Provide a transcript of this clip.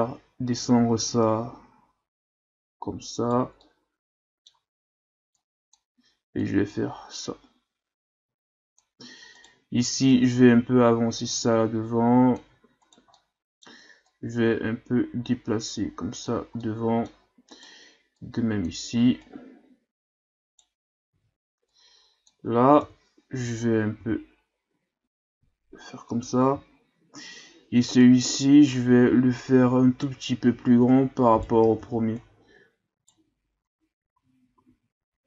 descendre ça comme ça. Et je vais faire ça. Ici, je vais un peu avancer ça devant. Je vais un peu déplacer comme ça devant. De même ici. Là, je vais un peu faire comme ça. Et celui-ci, je vais le faire un tout petit peu plus grand par rapport au premier.